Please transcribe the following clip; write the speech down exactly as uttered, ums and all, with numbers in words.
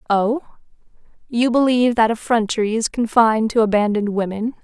Oh? You believe that effrontery is confined to abandoned women?